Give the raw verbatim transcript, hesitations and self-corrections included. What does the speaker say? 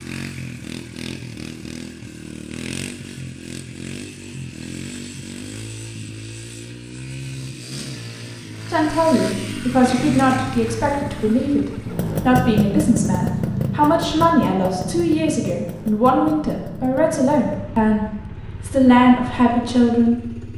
Don't tell you, because you could not be expected to believe it, not being a businessman, how much money I lost two years ago in one winter by rats alone, and it's the land of happy children.